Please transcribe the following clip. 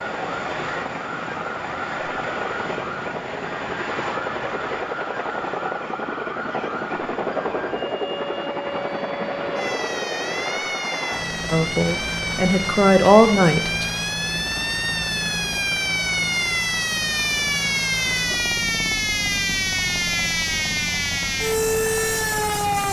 And had cried all night.